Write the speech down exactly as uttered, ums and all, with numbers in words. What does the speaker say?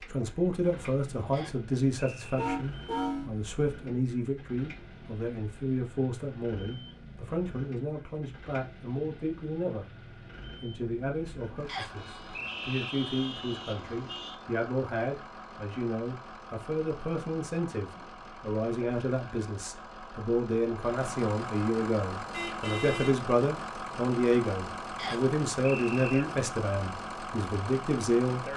Transported at first to heights of dizzy satisfaction by the swift and easy victory of their inferior force that morning, the Frenchman was now plunged back and more deeply than ever into the abyss of hopelessness. In his duty to his country, the Admiral had, as you know, a further personal incentive arising out of that business aboard the Encarnacion a year ago, and the death of his brother, Don Diego, and with him sailed his nephew Esteban, whose vindictive zeal